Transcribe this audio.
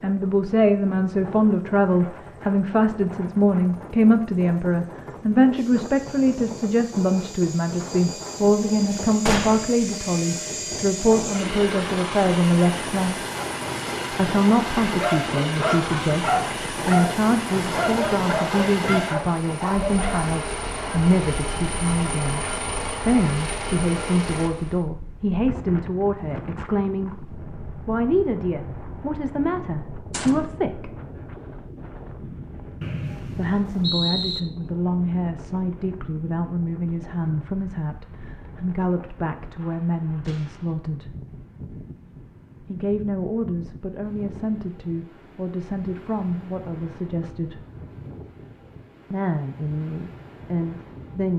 And de Beausset, the man so fond of travel, having fasted since morning, came up to the Emperor, and ventured respectfully to suggest lunch to His Majesty. Walsingham had come from Barclay de Tolly to report on the progress of affairs on the left flank. "I shall not prosecute him, if you suggest. I am charged with the full grant to do your duty by your wife and child, and never to speak to me again." Then he hastened toward the door. He hastened toward her, exclaiming, "Why, Leda, dear, what is the matter? You are sick." The handsome boy adjutant with the long hair sighed deeply without removing his hand from his hat, and galloped back to where men were being slaughtered. He gave no orders, but only assented to, or dissented from, what others suggested. "And then